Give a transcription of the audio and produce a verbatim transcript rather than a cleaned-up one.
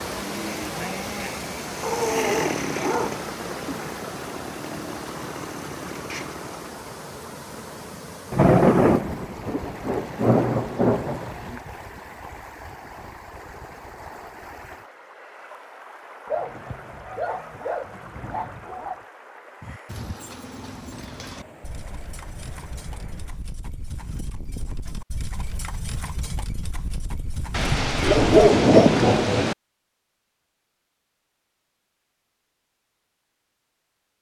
(no speech)